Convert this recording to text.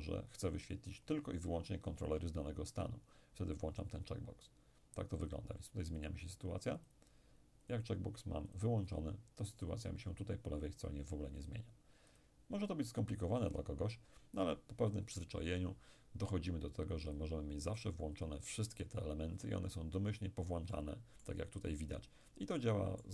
że chcę wyświetlić tylko i wyłącznie kontrolery z danego stanu. Wtedy włączam ten checkbox. Tak to wygląda, więc tutaj zmienia mi się sytuacja. Jak checkbox mam wyłączony, to sytuacja mi się tutaj po lewej stronie w ogóle nie zmienia. Może to być skomplikowane dla kogoś, no ale po pewnym przyzwyczajeniu dochodzimy do tego, że możemy mieć zawsze włączone wszystkie te elementy i one są domyślnie powłączane, tak jak tutaj widać. I to działa